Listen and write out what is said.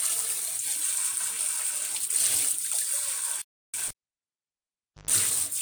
(no speech)